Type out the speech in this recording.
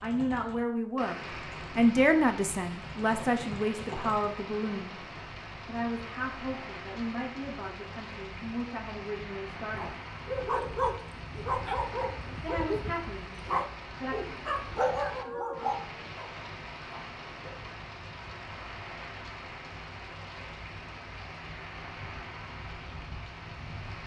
I knew not where we were, and dared not descend, lest I should waste the power of the balloon. But I was half hopeful that we might be above the country from which I had originally started. Then I was happy.